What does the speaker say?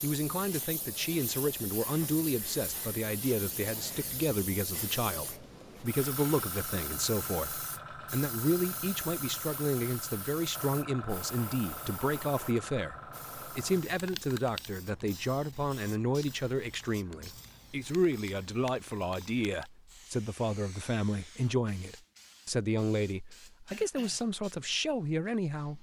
He was inclined to think that she and Sir Richmond were unduly obsessed by the idea that they had to stick together because of the child, because of the look of the thing, and so forth, and that really each might be struggling against a very strong impulse indeed to break off the affair. It seemed evident to the doctor that they jarred upon and annoyed each other extremely. "It's really a delightful idea," said the father of the family, enjoying it. Said the young lady, "I guess there was some sort of show here anyhow."